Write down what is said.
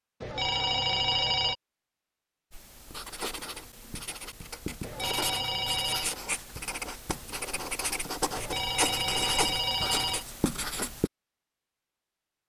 (no speech)